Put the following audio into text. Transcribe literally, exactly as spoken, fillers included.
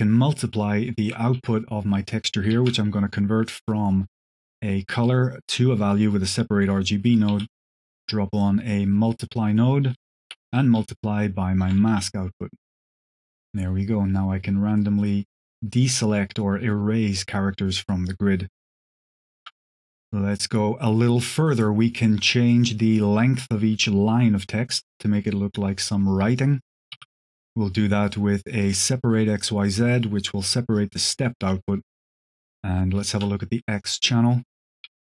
can multiply the output of my texture here, which I'm going to convert from a color to a value with a separate R G B node, drop on a multiply node, and multiply by my mask output. There we go. Now I can randomly deselect or erase characters from the grid. Let's go a little further. We can change the length of each line of text to make it look like some writing. We'll do that with a separate X Y Z, which will separate the stepped output. And let's have a look at the X channel.